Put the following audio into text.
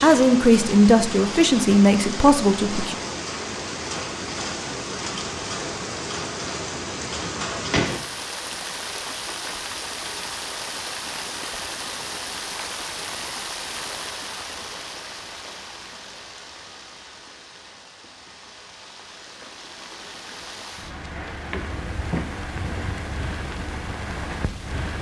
as increased industrial efficiency makes it possible to procure